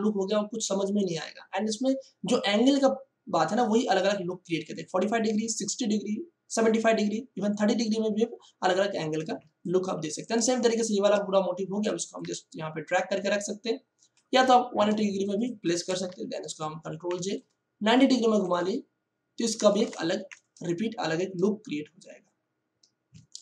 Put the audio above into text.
Look हो गया और कुछ समझ में नहीं आएगा। एंड इसमें जो एंगल का बात है ना, वही अलग अलग लुक क्रिएट करते हैं। 45 degree, 60 degree, 75 degree, even 30 degree में भी अलग अलग एंगल का लुक आप दे सकते हैं। सेम तरीके से ये वाला पूरा मोटिव हो गया, इसको हम जस्ट यहाँ पे ड्रैग करके रख सकते हैं, या तो आप 180 डिग्री में भी प्लेस कर सकते हैं। देन इसको हम Ctrl+J 90 डिग्री में घुमा लिए तो इसका भी एक अलग रिपीट अलग एक लुक क्रिएट हो जाएगा।